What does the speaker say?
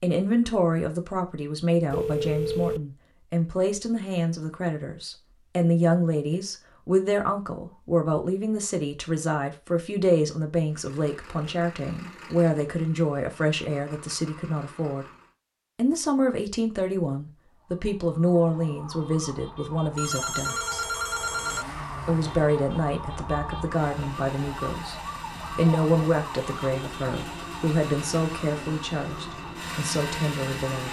An inventory of the property was made out by James Morton and placed in the hands of the creditors, and the young ladies, with their uncle, were about leaving the city to reside for a few days on the banks of Lake Pontchartrain, where they could enjoy a fresh air that the city could not afford. In the summer of 1831, the people of New Orleans were visited with one of these epidemics. It was buried at night at the back of the garden by the Negroes, and no one wept at the grave of her who had been so carefully cherished and so tenderly beloved.